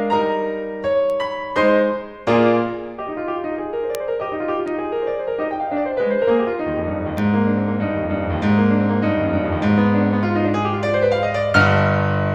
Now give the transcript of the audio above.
(no speech)